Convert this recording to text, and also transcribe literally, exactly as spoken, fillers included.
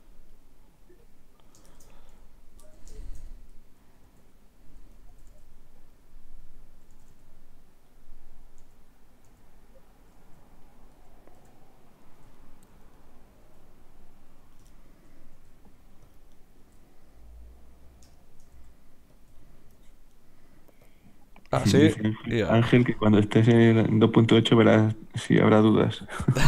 Ah, sí. Dice Ángel, ya. Ángel que cuando estés en dos punto ocho verás si habrá dudas.